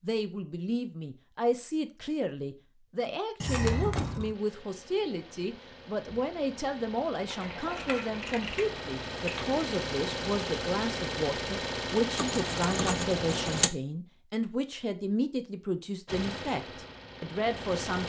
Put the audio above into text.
they will believe me. I see it clearly. They actually look at me with hostility, but when I tell them all, I shall conquer them completely. The cause of this was the glass of water which he had drunk after the champagne, and which had immediately produced an effect. It read for some